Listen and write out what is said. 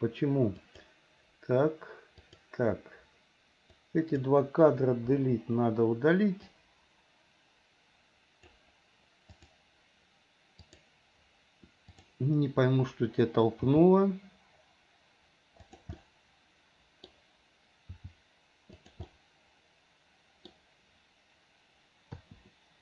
Почему? Так. Эти два кадра delete надо удалить. Не пойму, что тебя толкнуло.